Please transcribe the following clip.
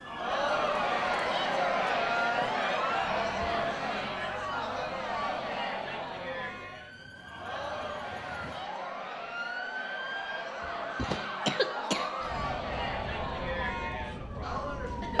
(no speech)